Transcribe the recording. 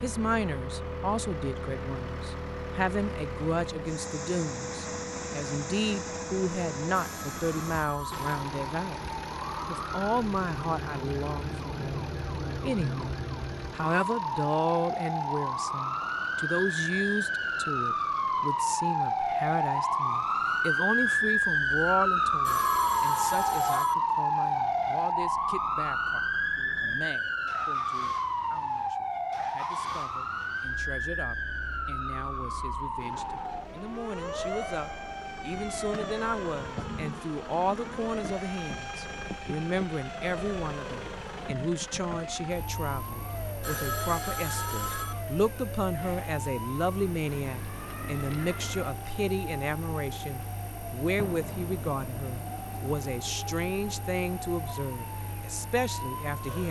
His miners also did great wonders, having a grudge against the dunes, as indeed who had not for 30 miles round their valley. With all my heart I long for home, any home, however dull and wearisome to those used to it, would seem a paradise to me, if only free from brawl and tumult, and such as I could call my own. All this Kit Babcock, who was mad, according to our measures, had discovered and treasured up, and now was his revenge time. In the morning she was up, even sooner than I was, and through all the corners of the hands, remembering every one of them, in whose charge she had traveled with a proper escort, looked upon her as a lovely maniac, and the mixture of pity and admiration wherewith he regarded her was a strange thing to observe, especially after he had